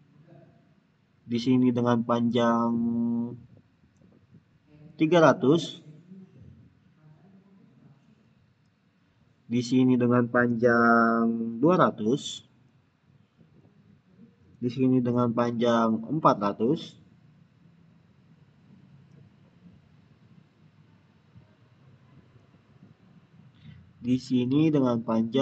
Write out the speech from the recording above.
Di sini dengan panjang 300. Di sini dengan panjang 200. Di sini dengan panjang 400. Di sini dengan panjang